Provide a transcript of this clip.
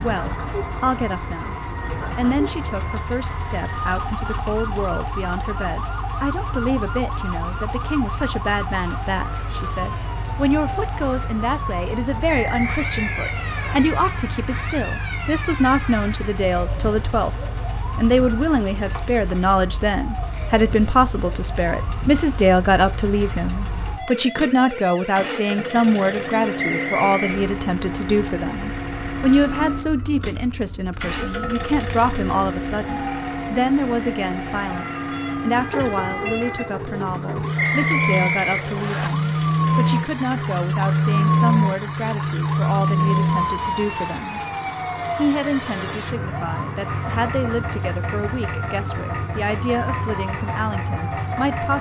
Well, I'll get up now." And then she took her first step out into the cold world beyond her bed. "I don't believe a bit, that the king was such a bad man as that," she said. "When your foot goes in that way it is a very unchristian foot, and you ought to keep it still." This was not known to the Dales till the 12th, and they would willingly have spared the knowledge then, had it been possible to spare it. Mrs. Dale got up to leave him, but she could not go without saying some word of gratitude for all that he had attempted to do for them. When you have had so deep an interest in a person, you can't drop him all of a sudden. Then there was again silence, and after a while Lily took up her novel. Mrs. Dale got up to leave him, but she could not go without saying some word of gratitude for all that he had attempted to do for them. He had intended to signify that had they lived together for a week at Guestwick, the idea of flitting from Allington might possibly